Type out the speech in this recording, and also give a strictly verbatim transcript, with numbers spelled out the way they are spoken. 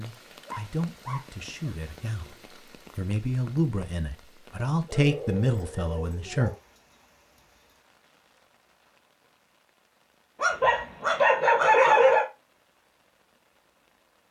I don't like to shoot at a gown. There may be a lubra in it, but I'll take the middle fellow in the shirt.